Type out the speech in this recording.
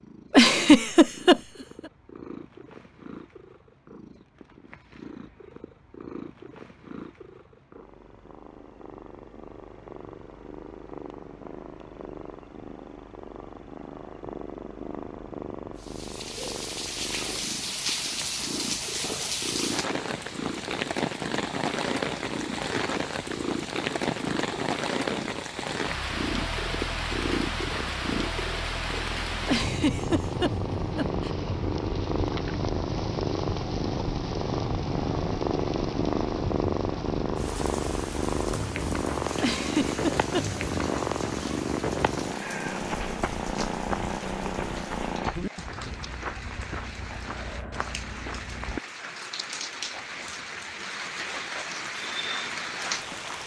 (no speech)